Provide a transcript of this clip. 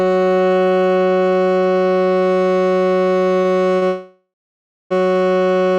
(no speech)